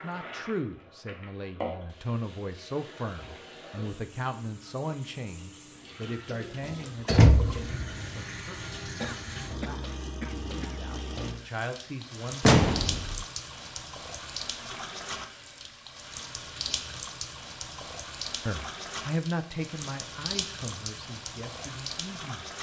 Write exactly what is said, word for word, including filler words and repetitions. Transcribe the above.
"Not true," said Milady, in a tone of voice so firm, and with a countenance so unchanged, that if D'Artagnan had seen such perfect doubt, the child seized one her. "I have not taken my eyes from her since yesterday evening.